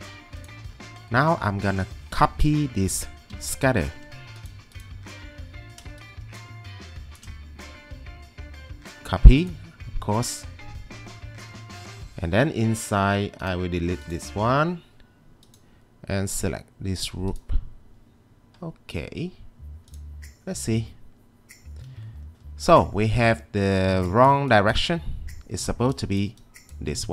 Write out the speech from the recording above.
Now I'm gonna copy this scatter. Copy, of course. And then inside, I will delete this one and select this group. Okay, let's see. So we have the wrong direction. It's supposed to be this one.